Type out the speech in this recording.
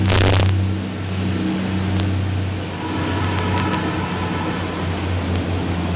(no speech)